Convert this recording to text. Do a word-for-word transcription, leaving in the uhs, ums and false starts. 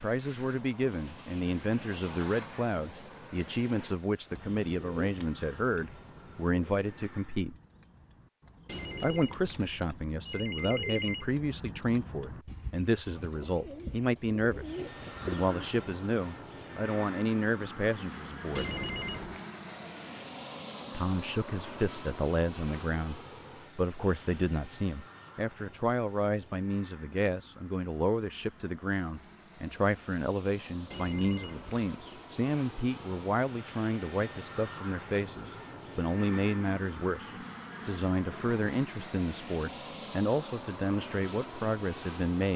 Prizes were to be given, and the inventors of the Red Cloud, the achievements of which the Committee of Arrangements had heard, were invited to compete. I went Christmas shopping yesterday without having previously trained for it, and this is the result. He might be nervous, and while the ship is new, I don't want any nervous passengers aboard. Tom shook his fist at the lads on the ground, but of course they did not see him. After a trial rise by means of the gas, I'm going to lower the ship to the ground and try for an elevation by means of the flames. Sam and Pete were wildly trying to wipe the stuff from their faces, but only made matters worse, designed to further interest in the sport and also to demonstrate what progress had been made